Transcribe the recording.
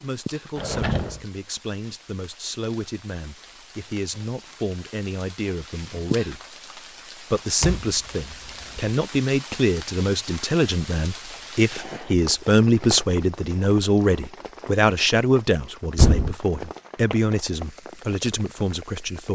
The most difficult subjects can be explained to the most slow-witted man if he has not formed any idea of them already. But the simplest thing cannot be made clear to the most intelligent man if he is firmly persuaded that he knows already, without a shadow of doubt, what is laid before him. Ebionitism, a legitimate form of Christian thought.